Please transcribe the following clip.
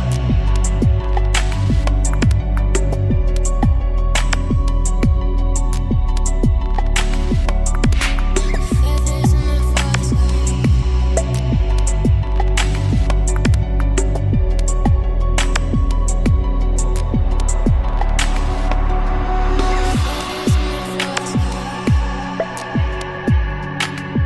(no speech)